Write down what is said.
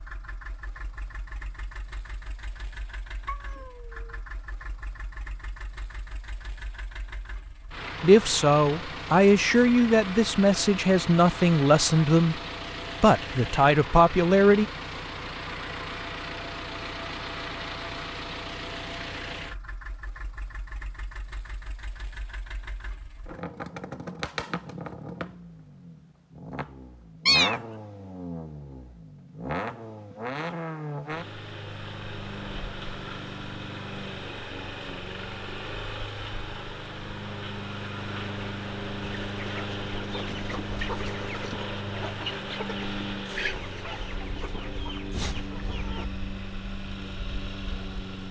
If so, I assure you that this message has nothing lessened them but the tide of popularity.